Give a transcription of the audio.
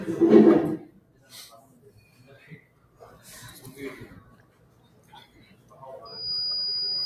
(no speech)